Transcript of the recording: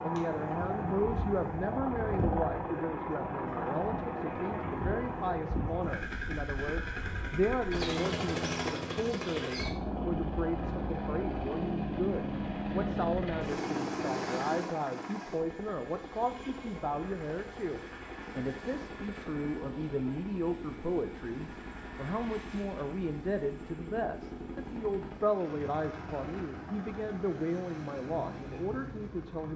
On the other hand, those who have never married a wife or those who have no relatives attain to the very highest honor. In other words, they are the only ones who consider culturally or the bravest of the brave, or even good. What salamander can you stop your eyes out? You poisoner, what cause should you bow your hair to? And if this be true of even mediocre poetry, for how much more are we indebted to the best? As the old fellow laid eyes upon me, he began bewailing my lot and ordered me to tell him